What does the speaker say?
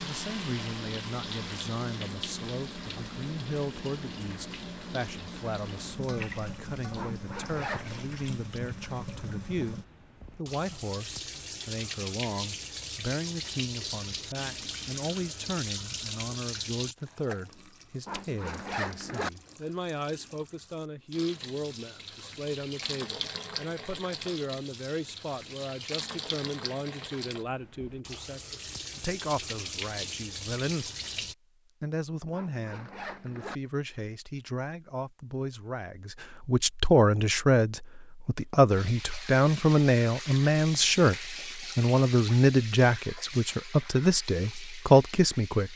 For the same reason they had not yet designed on the slope of the green hill toward the east, fashioned flat on the soil by cutting away the turf and leaving the bare chalk to the view, the white horse, an acre long, bearing the king upon its back, and always turning, in honor of George III, his tail to the city. Then my eyes focused on a huge world map displayed on the table, and I put my finger on the very spot where I just determined longitude and latitude intersected. "Take off those rags, you villain!" And as with one hand, and with feverish haste, he dragged off the boy's rags, which tore into shreds, with the other he took down from a nail a man's shirt, and one of those knitted jackets which are up to this day called kiss-me-quick.